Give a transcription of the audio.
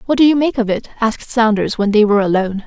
"What do you make of it?" asked Saunders when they were alone.